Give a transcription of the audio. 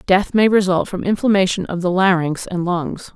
Death may result from inflammation of the larynx and lungs.